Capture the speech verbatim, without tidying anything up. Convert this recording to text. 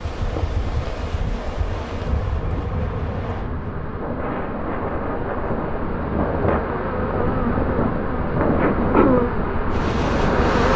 (no speech)